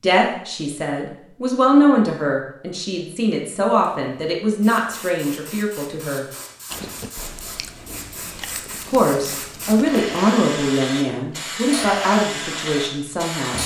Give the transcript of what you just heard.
Death, she said, was well known to her, and she had seen it so often that it was not strange or fearful to her. Of course, a really honorable young man would have got out of the situation somehow.